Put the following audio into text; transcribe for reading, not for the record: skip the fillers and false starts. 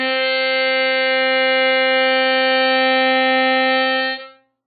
(no speech)